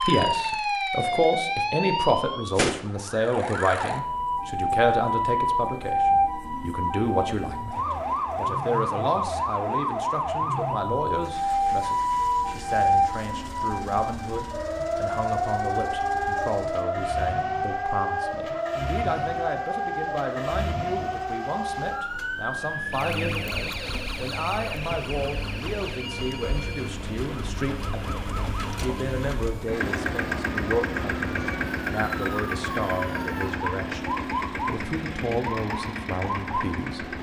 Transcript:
P.S. Of course, if any profit results from the sale of the writing, should you care to undertake its publication, you can do what you like with it. But if there is a loss, I will leave instructions with my lawyers. She sat entranced through Robin Hood and hung upon the lips of the contralto who sang, "Oh, Promise Me." Indeed, I think I had better begin by reminding you that we once met, now some 5 years ago, when I and my ward, Leo Vinci, were introduced to you in the street at the... He'd been a member of David's famous New York company, and afterward a star under his direction. The 3 tall rows of flowering trees